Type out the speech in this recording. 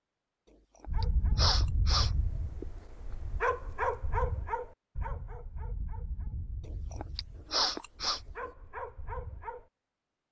(no speech)